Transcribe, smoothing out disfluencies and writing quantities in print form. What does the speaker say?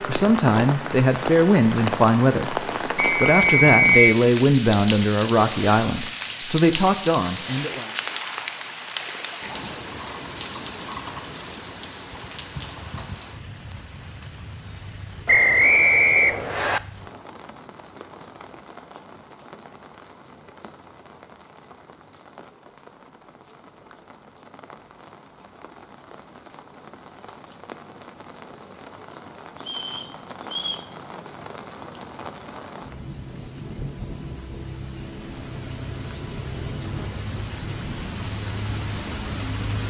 For some time, they had fair wind and fine weather, but after that they lay windbound under a rocky island. So they talked on, and at last...